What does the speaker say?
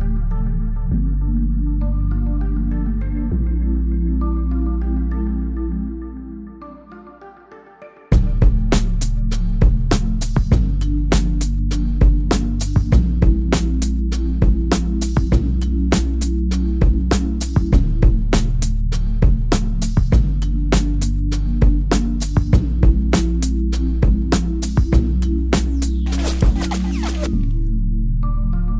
(no speech)